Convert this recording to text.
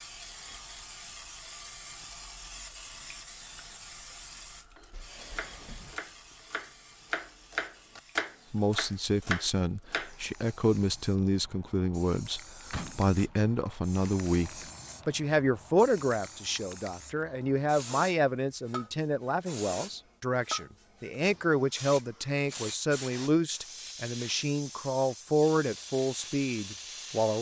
Most sincere concern, she echoed Miss Tilney's concluding words. By the end of another week. But you have your photograph to show, Doctor, and you have my evidence of Lieutenant Laughingwell's direction. The anchor which held the tank was suddenly loosed, and the machine crawled forward at full speed, while